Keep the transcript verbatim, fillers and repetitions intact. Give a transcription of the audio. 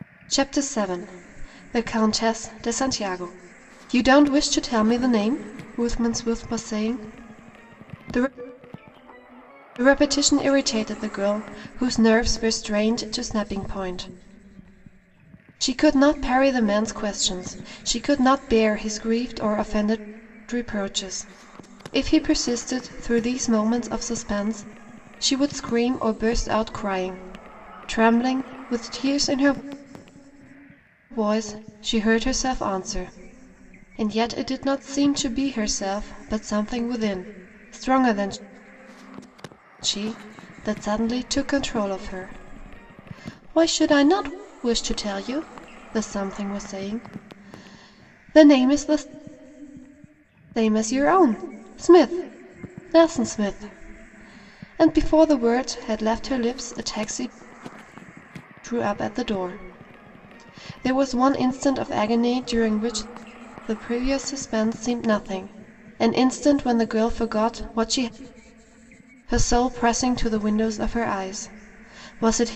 CHAPTER seven The Countess de Santiago "You don't wish to tell me the name?" Ruthven Smith was saying. The, re the repetition irritated the girl, whose nerves were strained to snapping point. She could not parry the man's questions. She could not bear his grieved or offended reproaches. If he persisted through these moments of suspense, she would scream or burst out crying. Trembling, with tears in her voice, she heard herself answer. And yet it did not seem to be herself, but something within, stronger than she, that suddenly took control of her. "Why should I not wish to tell you?" the something was saying. "The name is the same as your own. Smith. Nelson Smith." And before the words had left her lips a taxi drew up at the door. There was one instant of agony during which the previous suspense seemed nothing, an instant when the girl forgot what she had, her soul pressing to the windows of her eyes. Was it